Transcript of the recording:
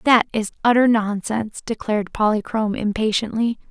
"That is utter nonsense," declared Polychrome impatiently.